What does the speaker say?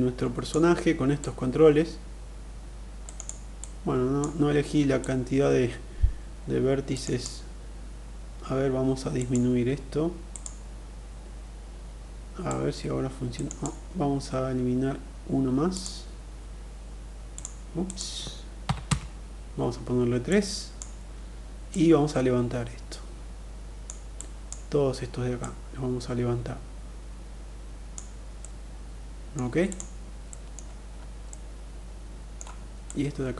nuestro personaje con estos controles. Bueno, no elegí la cantidad de vértices. A ver, vamos a disminuir esto. A ver si ahora funciona. Vamos a eliminar uno más. Ups. Vamos a ponerle 3. Y vamos a levantar esto. Todos estos de acá los vamos a levantar. Ok. Y esto de acá